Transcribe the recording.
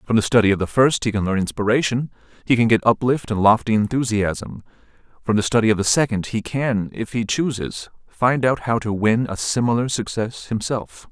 From the study of the first, he can learn inspiration. He can get uplift and lofty enthusiasm. From the study of the second, he can, if he chooses, find out how to win a similar success himself.